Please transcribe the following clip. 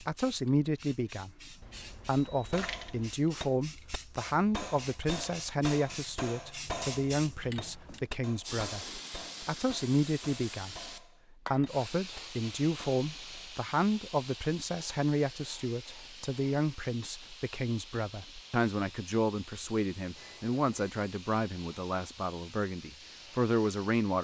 Athos immediately began, and offered, in due form, the hand of the Princess Henrietta Stuart to the young prince, the king's brother. Athos immediately began, and offered, in due form, the hand of the Princess Henrietta Stuart to the young prince, the king's brother. Times when I cajoled and persuaded him, and once I tried to bribe him with the last bottle of Burgundy, for there was a rainwater